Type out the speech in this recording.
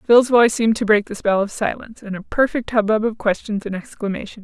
Phil's voice seemed to break the spell of silence, in a perfect hubbub of questions and exclamations.